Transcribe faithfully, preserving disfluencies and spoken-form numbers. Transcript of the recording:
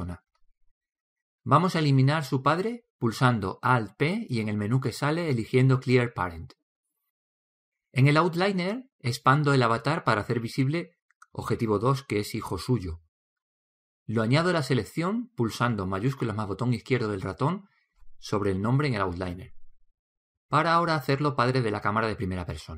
Vamos a eliminar su padre pulsando Alt P y en el menú que sale eligiendo Clear Parent. En el Outliner expando el avatar para hacer visible Objetivo dos, que es hijo suyo. Lo añado a la selección pulsando mayúsculas más botón izquierdo del ratón sobre el nombre en el Outliner, para ahora hacerlo padre de la cámara de primera persona.